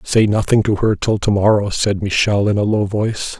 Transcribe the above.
"Say nothing to her till tomorrow," said Michel in a low voice.